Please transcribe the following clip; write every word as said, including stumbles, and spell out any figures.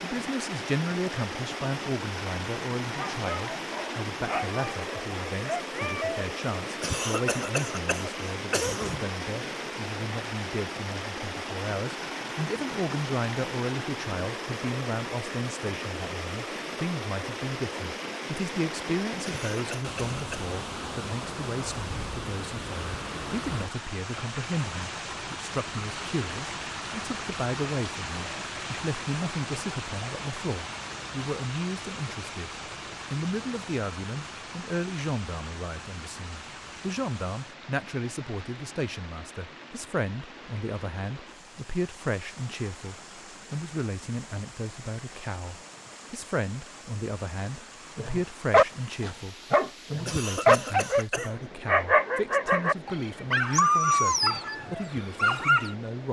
The business is generally accomplished by an organ grinder or a little child. I would back the latter at all events, if it's a fair chance, for awaiting anything in this world that doesn't spend there, if it had not been dead for more than twenty-four hours. And if an organ grinder or a little child had been around Ostend Station that morning, things might have been different. It is the experience of those who have gone before that makes the way smoother for those who follow. He did not appear to comprehend me. It struck me as curious, and took the bag away from me, which left me nothing to sit upon but the floor. We were amused and interested. In the middle of the argument, an early gendarme arrived on the scene. The gendarme naturally supported the station master. His friend, on the other hand, appeared fresh and cheerful, and was relating an anecdote about a cow. His friend, on the other hand, appeared fresh and cheerful, and was relating an anecdote about a cow. Fixed tenets of belief among uniform circles that a uniform can do no wrong.